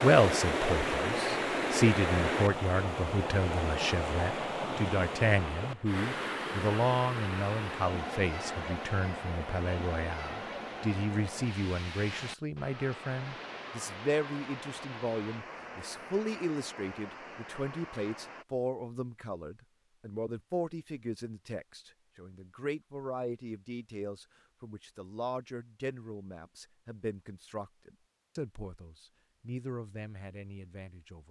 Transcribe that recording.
"Well," said Porthos, seated in the courtyard of the Hôtel de la Chevrette, to D'Artagnan, who, with a long and melancholy face, had returned from the Palais Royal. "Did he receive you ungraciously, my dear friend?" "This very interesting volume is fully illustrated with 20 plates, 4 of them colored, and more than 40 figures in the text, showing the great variety of details from which the larger general maps have been constructed," said Porthos. "Neither of them had any advantage over